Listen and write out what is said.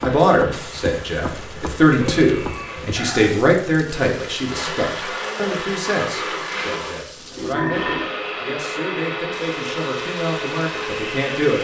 "I bought her," said Jeff, "at 32, and she stayed right there tight like she was stuck. Only 3 cents, said Jeff. "See what I meant?" "Yes, sir, they've been shove her clean off the market, but they can't do it.